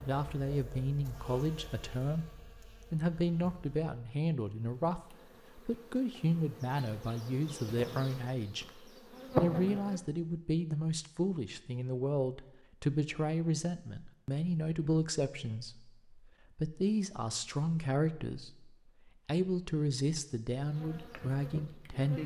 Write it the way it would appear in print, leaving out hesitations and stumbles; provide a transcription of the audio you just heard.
but after they have been in college a term, and have been knocked about and handled in a rough but good-humoured manner by youths of their own age, they realise that it would be the most foolish thing in the world to betray resentment, many notable exceptions. But these are strong characters, able to resist the downward, dragging tendency